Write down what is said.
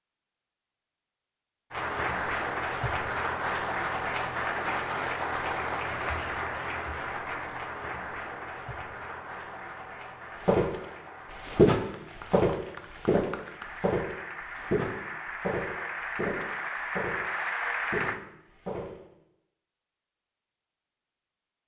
(no speech)